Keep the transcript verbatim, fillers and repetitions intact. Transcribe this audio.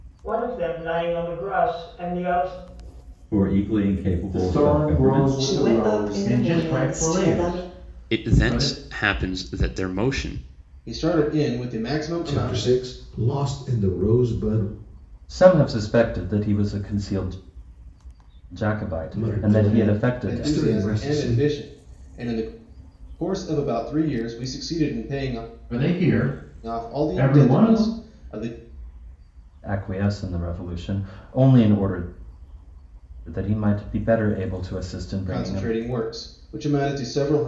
One of them lying on the grass, and the other who are equally incapable the storm grows with the rose and just right for layers. It then happens that their motion. He started in with the maximum Chapter amount. six, Lost in the Rosebud. Some have suspected that he was a concealed Jacobite, and that he had affected enthusiasm and ambition. And in the course of about three years, we succeeded in paying off, they hear, off all the indebtedness of the acquiesce in the revolution, only in order that he might be better able to assist in bringing concentrating works, which amounted to several